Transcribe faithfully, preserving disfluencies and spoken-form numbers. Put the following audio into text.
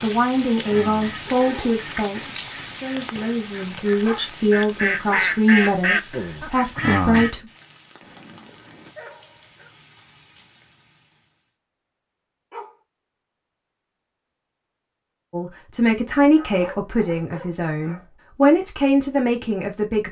The winding Avon flowed to its banks, strays lazily through rich fields and across green meadows, past the bright to make a tiny cake or pudding of his own. When it came to the making of the big